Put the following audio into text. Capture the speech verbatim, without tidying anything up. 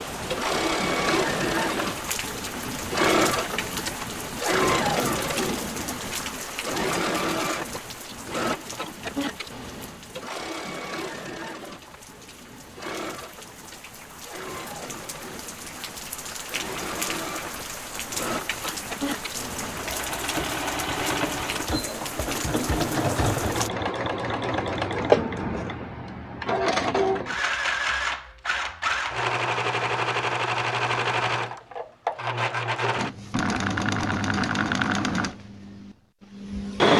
(no speech)